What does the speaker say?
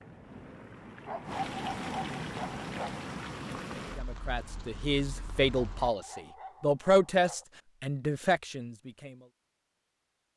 Democrats to his fatal policy. Though protests and defections became